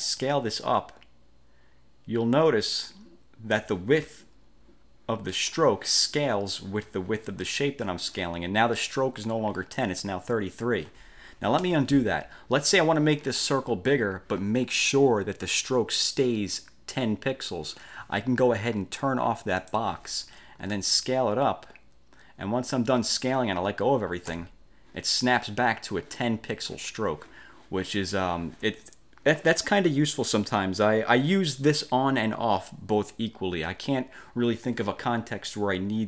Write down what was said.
scale this up, you'll notice that the width of the stroke scales with the width of the shape that I'm scaling, and now the stroke is no longer 10, it's now 33. Now let me undo that. Let's say I want to make this circle bigger, but make sure that the stroke stays 10 pixels. I can go ahead and turn off that box and then scale it up, and once I'm done scaling and I let go of everything, it snaps back to a 10 pixel stroke, which is that's kind of useful sometimes. I use this on and off both equally. I can't really think of a context where I need